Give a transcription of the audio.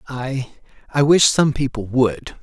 I wish some people would.